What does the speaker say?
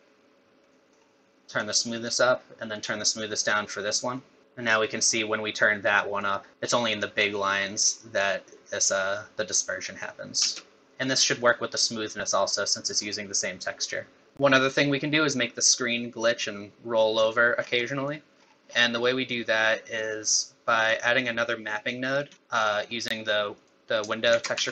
turn the smoothness up, and then turn the smoothness down for this one. And now we can see when we turn that one up, it's only in the big lines that this the dispersion happens. And this should work with the smoothness also, since it's using the same texture. One other thing we can do is make the screen glitch and roll over occasionally. And the way we do that is by adding another mapping node using the window texture